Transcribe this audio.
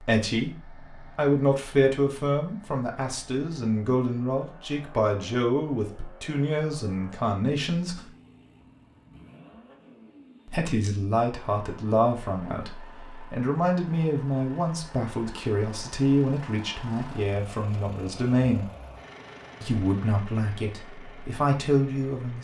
Etty, I would not fear to affirm, from the asters and goldenrod, cheek by jowl with petunias and carnations. Etty's light-hearted laugh rang out, and reminded me of my once baffled curiosity when it reached my ear from Laura's domain. You would not like it if I told you of a